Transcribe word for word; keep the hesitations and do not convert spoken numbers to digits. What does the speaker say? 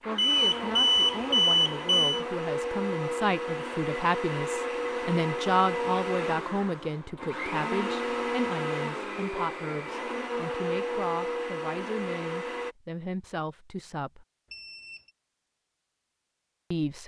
For he is not the only one in the world who has come in sight of the fruit of happiness, and then jogged all the way back home again to cook cabbage and onions and pot herbs, and to make broth for wiser men than himself to sup. Leaves.